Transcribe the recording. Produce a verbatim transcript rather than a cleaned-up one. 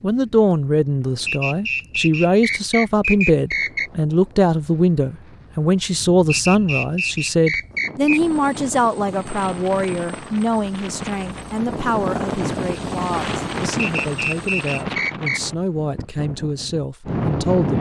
When the dawn reddened the sky, she raised herself up in bed and looked out of the window, and when she saw the sun rise, she said, "Then he marches out like a proud warrior, knowing his strength and the power of his great claws." Listen, had they taken it out when Snow White came to herself and told them